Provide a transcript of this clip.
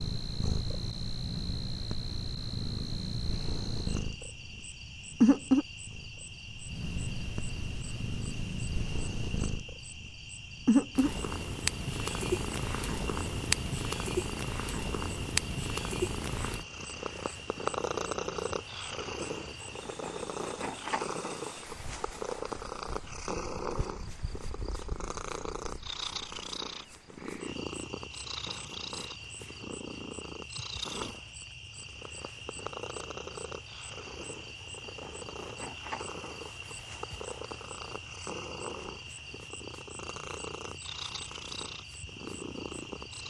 (no speech)